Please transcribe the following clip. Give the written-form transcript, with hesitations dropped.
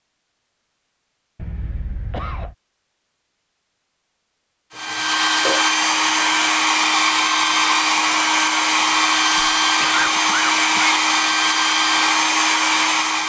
(no speech)